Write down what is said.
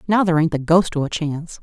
Now there ain't the ghost of a chance.